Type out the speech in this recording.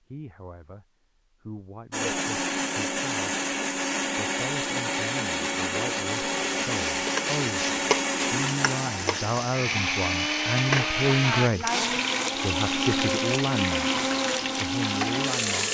He, however, who whitewash himself, prefers unto him a whitewashed soul. Oh, being lying, thou arrogant one, and imploring grace, will have gifted all landmarks, to whom all landmarks